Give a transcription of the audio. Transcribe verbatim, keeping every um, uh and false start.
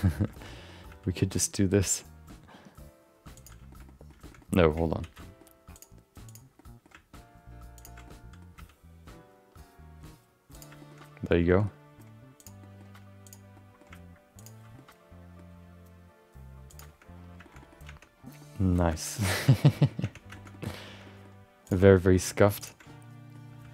We could just do this. No, hold on. There you go. Nice. Very, very scuffed.